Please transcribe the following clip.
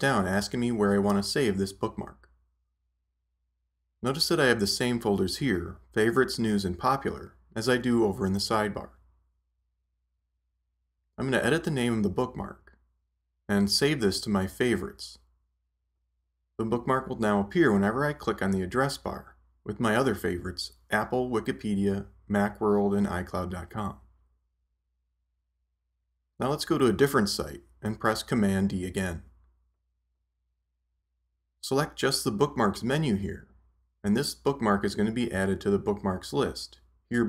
down asking me where I want to save this bookmark. Notice that I have the same folders here, Favorites, News, and Popular, as I do over in the sidebar. I'm going to edit the name of the bookmark and save this to my favorites. The bookmark will now appear whenever I click on the address bar with my other favorites, Apple, Wikipedia, Macworld, and iCloud.com. Now let's go to a different site and press Command-D again. Select just the Bookmarks menu here, and this bookmark is going to be added to the bookmarks list, here